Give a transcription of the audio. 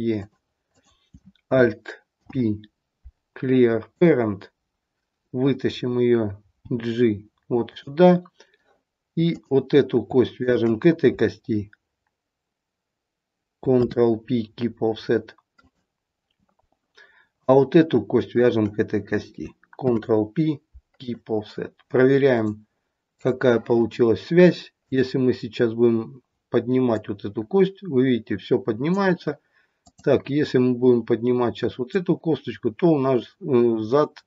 Є Alt-P Clear Parent. Вытащим ее G вот сюда. И вот эту кость вяжем к этой кости. Ctrl-P Keep Offset. А вот эту кость вяжем к этой кости. Ctrl-P Keep Offset. Проверяем, какая получилась связь. Если мы сейчас будем поднимать вот эту кость, вы видите, все поднимается. Так, если мы будем поднимать сейчас вот эту косточку, то у нас зад